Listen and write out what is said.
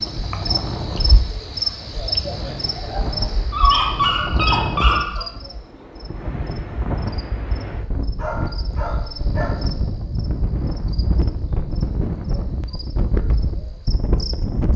(no speech)